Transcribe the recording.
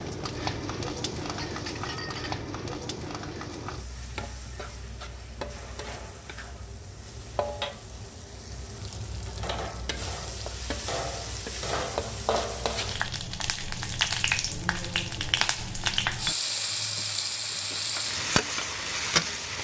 (no speech)